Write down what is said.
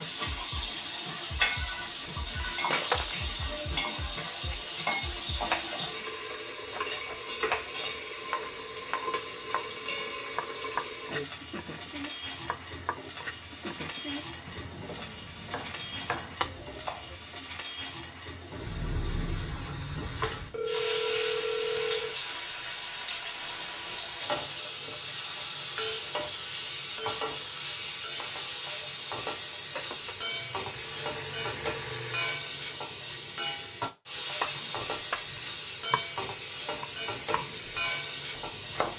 (no speech)